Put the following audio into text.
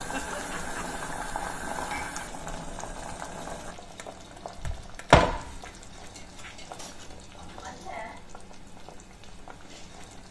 (no speech)